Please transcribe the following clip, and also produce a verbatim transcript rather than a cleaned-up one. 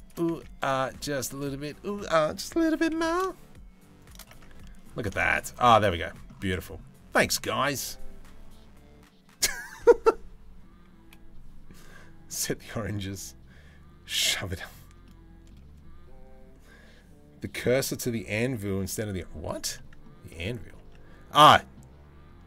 Ooh, ah, just a little bit. Ooh, ah, just a little bit more. Look at that. Ah, oh, there we go. Beautiful. Thanks, guys. Set the oranges. Shove it up. The cursor to the anvil instead of the... What? The anvil. Ah,